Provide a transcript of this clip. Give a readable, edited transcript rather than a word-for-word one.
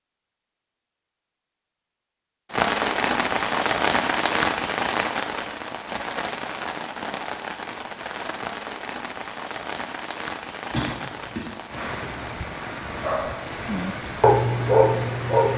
(no speech)